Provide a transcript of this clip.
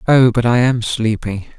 Oh, but I am sleepy.